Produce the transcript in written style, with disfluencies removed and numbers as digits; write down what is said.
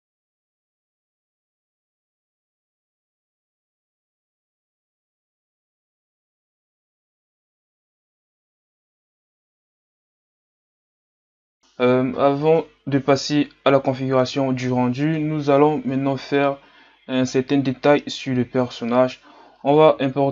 Avant de passer à la configuration du rendu, nous allons maintenant faire un certain détail sur le personnage. On va importer